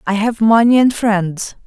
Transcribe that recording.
I have money and friends.